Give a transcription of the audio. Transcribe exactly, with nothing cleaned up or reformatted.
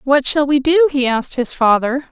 "What shall we do?" he asked his father.